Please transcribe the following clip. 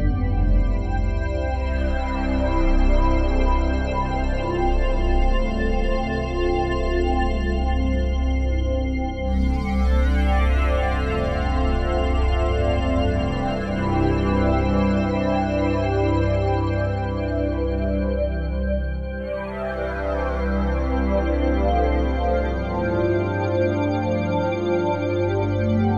(no speech)